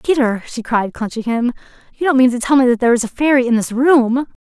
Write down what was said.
"Peter," she cried, clenching him, "you don't mean to tell me that there is a fairy in this room?"